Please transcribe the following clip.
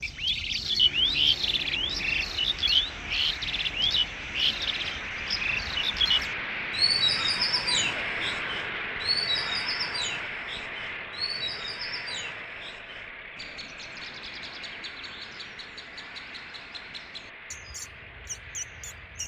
(no speech)